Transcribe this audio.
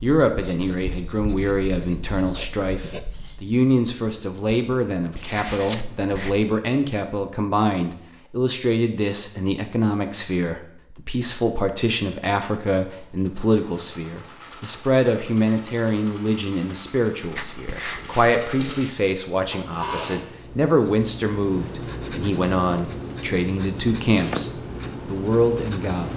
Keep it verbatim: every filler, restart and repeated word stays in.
Europe at any rate had grown weary of internal strife. The unions first of labor, then of capital, then of labor and capital combined, illustrated this in the economic sphere, the peaceful partition of Africa in the political sphere, the spread of humanitarian religion in the spiritual sphere. The quiet priestly face watching opposite never winced or moved, and he went on, trading into two camps, the world and God.